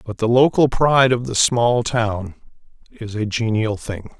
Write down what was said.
But the local pride of the small town is a genial thing.